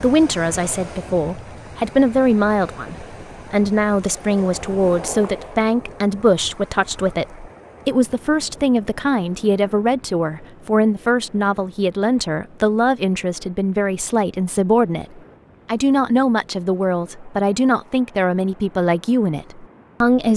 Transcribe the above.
The winter, as I said before, had been a very mild one, and now the spring was toward, so that bank and bush were touched with it. It was the first thing of the kind he had ever read to her, for in the first novel he had lent her, the love interest had been very slight and subordinate. "I do not know much of the world, but I do not think there are many people like you in it." Hung as